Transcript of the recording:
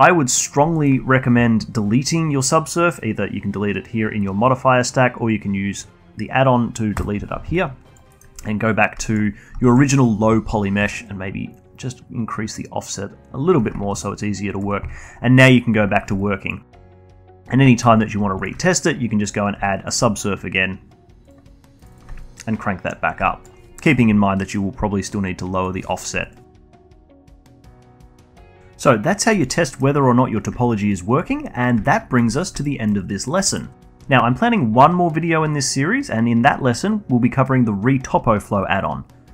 I would strongly recommend deleting your subsurf. Either you can delete it here in your modifier stack, or you can use the add-on to delete it up here and go back to your original low poly mesh and maybe just increase the offset a little bit more so it's easier to work. And now you can go back to working. And any time that you want to retest it, you can just go and add a subsurf again and crank that back up, keeping in mind that you will probably still need to lower the offset. So that's how you test whether or not your topology is working, and that brings us to the end of this lesson. Now I'm planning one more video in this series, and in that lesson we'll be covering the ReTopoFlow add-on.